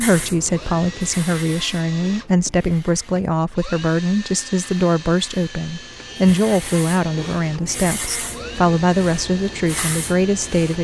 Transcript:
"Hurt you," said Polly, kissing her reassuringly, and stepping briskly off with her burden just as the door burst open, and Joel flew out on the veranda steps, followed by the rest of the troop in the greatest state of